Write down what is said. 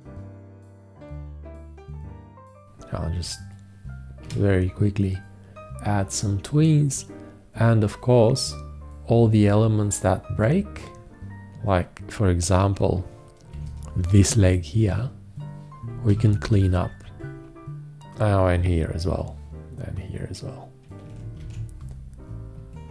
I'll just very quickly add some twins, and of course all the elements that break, like for example this leg here, we can clean up. Oh, and here as well, and here as well.